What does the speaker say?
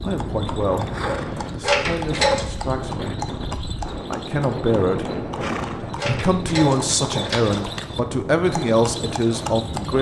I am quite well, but this kindness distracts me. I cannot bear it. I come to you on such an errand, but to everything else it is of the great